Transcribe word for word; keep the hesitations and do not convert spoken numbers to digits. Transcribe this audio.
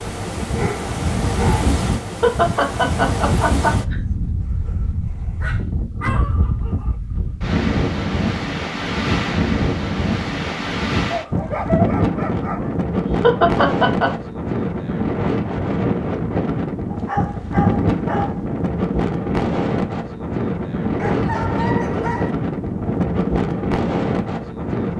(no speech)